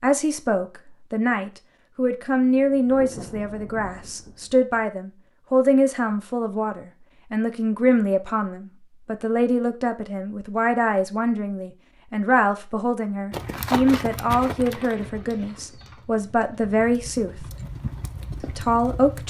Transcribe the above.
As he spoke, the knight, who had come nearly noiselessly over the grass, stood by them, holding his helm full of water, and looking grimly upon them. But the lady looked up at him with wide eyes wonderingly, and Ralph, beholding her, deemed that all he had heard of her goodness was but the very sooth. A tall oak